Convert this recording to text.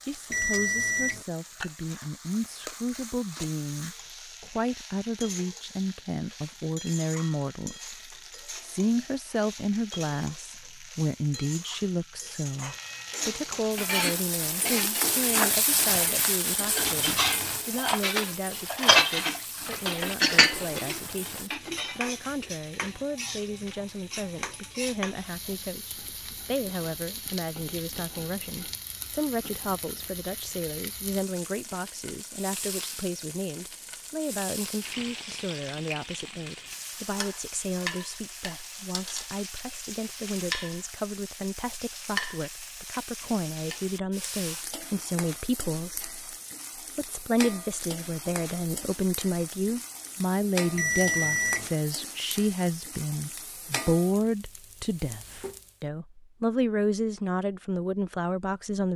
She supposes herself to be an inscrutable being, quite out of the reach and ken of ordinary mortals, seeing herself in her glass, where indeed she looks so. She took hold of the dirty man, who, hearing on every side that he was intoxicated, did not in the least doubt the truth of this certainly not very polite assertion, but on the contrary, implored the ladies and gentlemen present to procure him a hackney coach. They, however, imagined he was talking Russian. Some wretched hovels for the Dutch sailors, resembling great boxes, and after which the place was named, lay about in confused disorder on the opposite bank. The violets exhaled their sweet breath, whilst I pressed against the window panes covered with fantastic frost-work the copper coin I had heated on the stove, and so made peepholes. What splendid vistas were there then opened to my view? My Lady Dedlock says she has been bored to death. Lovely roses nodded from the wooden flower boxes on the